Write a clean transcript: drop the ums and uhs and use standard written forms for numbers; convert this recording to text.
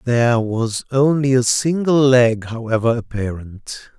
There was only a single leg, however, apparent.